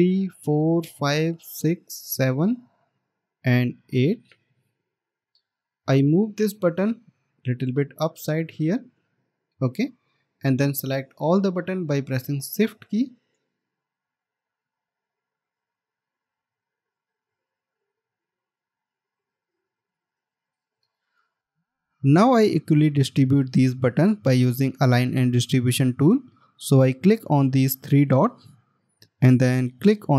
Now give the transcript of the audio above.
3, 4, 5, 6, 7 and 8. I move this button little bit upside here, okay, and then select all the button by pressing Shift key. Now I equally distribute these buttons by using Align and Distribution tool. So I click on these 3 dots and then click on